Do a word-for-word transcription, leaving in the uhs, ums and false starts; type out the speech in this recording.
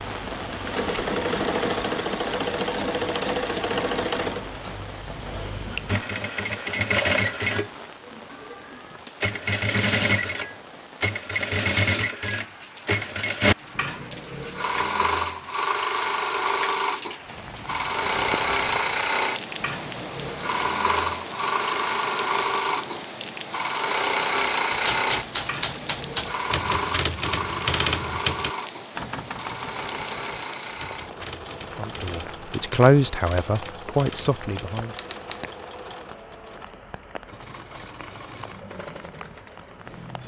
It closed, however, quite softly behind.